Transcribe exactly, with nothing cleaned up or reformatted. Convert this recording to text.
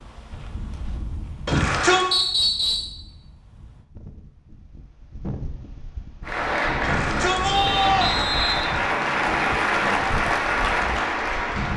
(no speech)